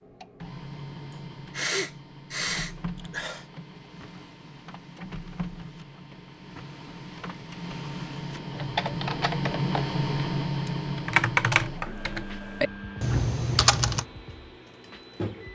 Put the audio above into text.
(no speech)